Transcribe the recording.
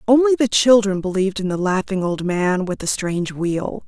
Only the children believed in the laughing old man with the strange wheel.